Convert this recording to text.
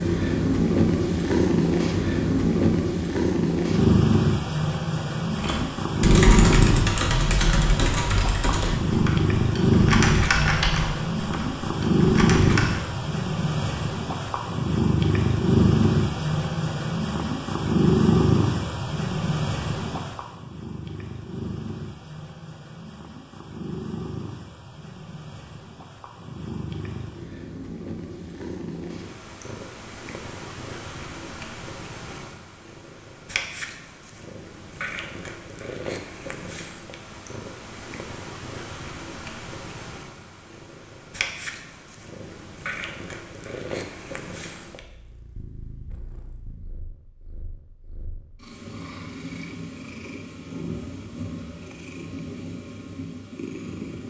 (no speech)